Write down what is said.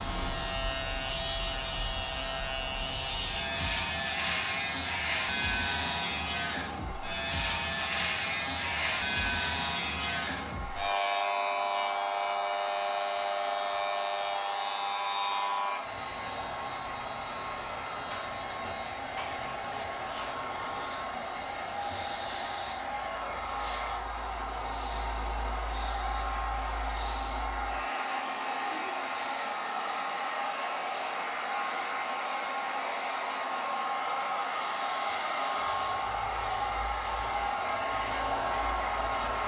(no speech)